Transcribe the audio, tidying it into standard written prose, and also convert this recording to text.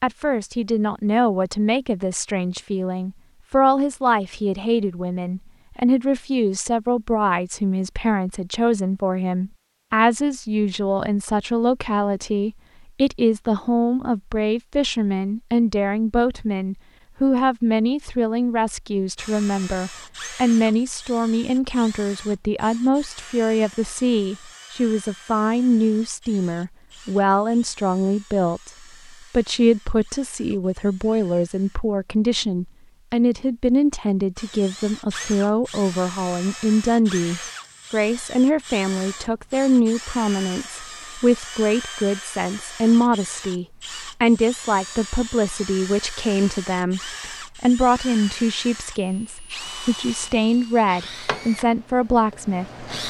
At first he did not know what to make of this strange feeling, for all his life he had hated women, and had refused several brides whom his parents had chosen for him. As is usual in such a locality, it is the home of brave fishermen and daring boatmen who have many thrilling rescues to remember, and many stormy encounters with the utmost fury of the sea. She was a fine new steamer, well and strongly built, but she had put to sea with her boilers in poor condition, and it had been intended to give them a thorough overhauling in Dundee. Grace and her family took their new prominence with great good sense and modesty, and disliked the publicity which came to them, and brought in 2 sheepskins, which she stained red and sent for a blacksmith,